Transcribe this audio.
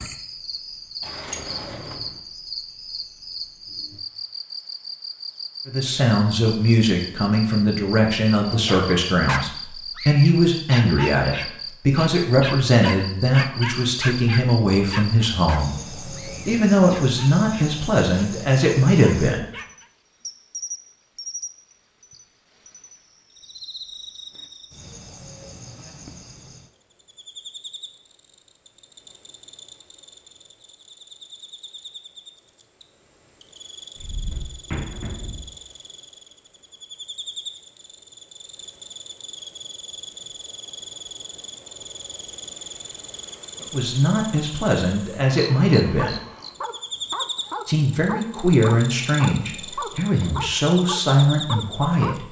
The sounds of music coming from the direction of the circus grounds, and he was angry at it, because it represented that which was taking him away from his home, even though it was not as pleasant as it might have been. Was not as pleasant as it might have been. It seemed very queer and strange. Everything was so silent and quiet.